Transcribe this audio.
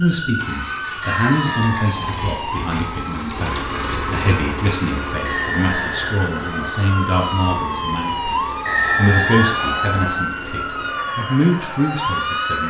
Speaking, the hands on the face of the clock behind the Pigman phone, a heavy, glistening effect with massive scrolls in the same dark marble as the mannequins, and with a ghostly, evanescent tick, had moved through the space of 7